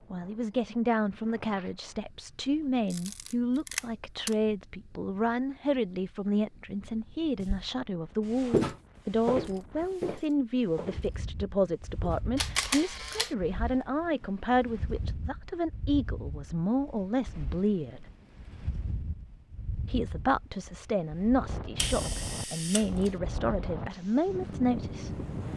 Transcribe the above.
While he was getting down from the carriage steps, 2 men, who looked like tradespeople, ran hurriedly from the entrance and hid in the shadow of the wall. The doors were well within view of the fixed deposits department, and Mr. Gregory had an eye compared with which that of an eagle was more or less bleared. He is about to sustain a nasty shock, and may need a restorative at a moment's notice.